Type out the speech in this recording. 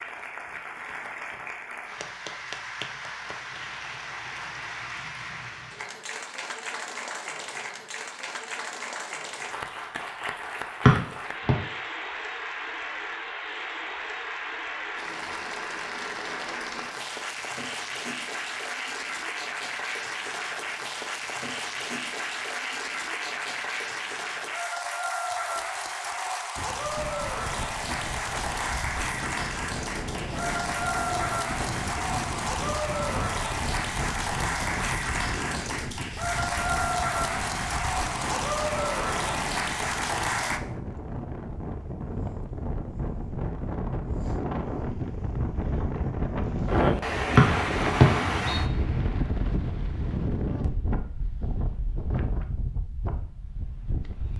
(no speech)